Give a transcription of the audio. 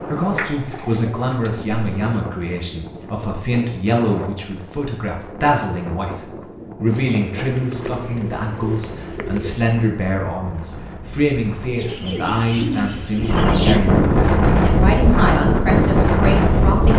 Her costume was a glamorous Yama creation of a faint yellow which would photograph dazzling white, revealing trim stockinged ankles and slender bare arms, framing face and eyes dancing in a merry movement. And riding high on the crest of a great frothy